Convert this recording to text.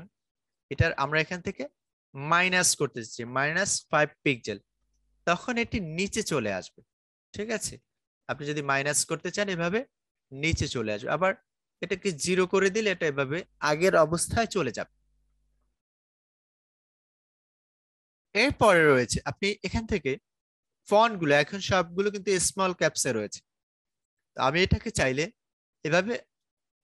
এটার আমরা এখান থেকে মাইনাস করতে যাচ্ছি -5 পিক্সেল, তখন এটি নিচে চলে আসবে। ঠিক আছে, আপনি যদি মাইনাস করতে চান এভাবে নিচে চলে আসবে, আবার এটাকে 0 করে দিলে এটা এভাবে আগের অবস্থায় চলে যাবে। এরপরে রয়েছে আপনি এখান থেকে ফন্ট গুলো, এখন সবগুলো কিন্তু স্মল ক্যাপসে রয়েছে। আমি এটাকে চাইলে এভাবে